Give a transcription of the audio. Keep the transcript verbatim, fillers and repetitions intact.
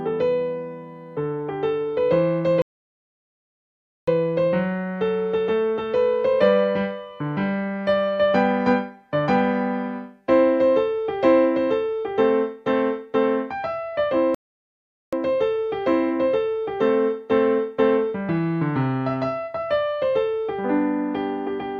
(no speech)